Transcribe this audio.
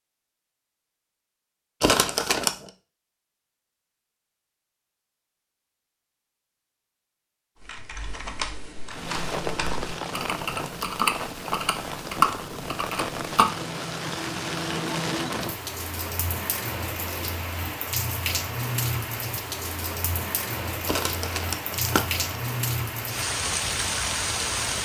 (no speech)